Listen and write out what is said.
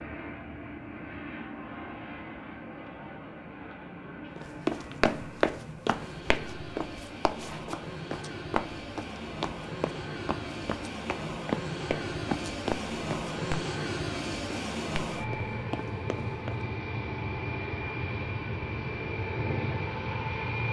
(no speech)